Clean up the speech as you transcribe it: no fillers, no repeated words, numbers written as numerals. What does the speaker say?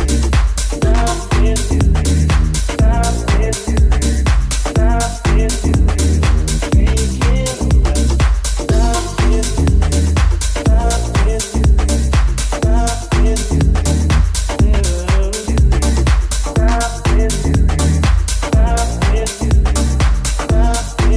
(no speech)